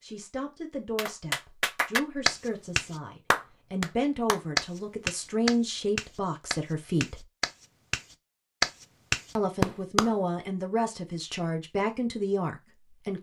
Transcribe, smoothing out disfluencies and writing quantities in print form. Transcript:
She stopped at the doorstep, drew her skirts aside, and bent over to look at the strange-shaped box at her feet. Elephant with Noah and the rest of his charge back into the ark, and